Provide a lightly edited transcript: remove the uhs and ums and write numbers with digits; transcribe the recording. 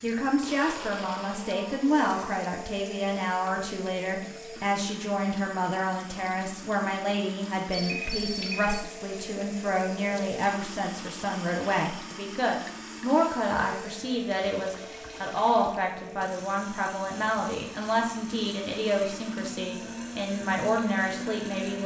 "Here comes Jasper, Mamma, safe and well," cried Octavia an hour or two later, as she joined her mother on the terrace, where my lady had been pacing restlessly to and fro nearly ever since her son rode away. "Be good." Nor could I perceive that it was at all affected by the one prevalent malady, unless indeed an idiosyncrasy in my ordinary sleep may be